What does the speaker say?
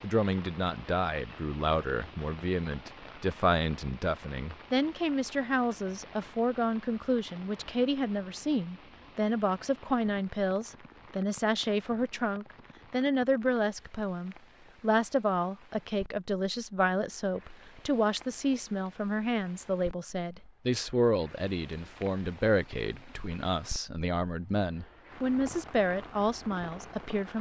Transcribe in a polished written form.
The drumming did not die. It grew louder, more vehement, defiant and deafening. Then came Mr. Howells's A Foregone Conclusion, which Katy had never seen. Then a box of quinine pills. Then a sachet for her trunk. Then another burlesque poem. Last of all, a cake of delicious violet soap to wash the sea smell from her hands, the label said. They swirled, eddied, and formed a barricade between us and the armored men. When Mrs. Barrett, all smiles, appeared from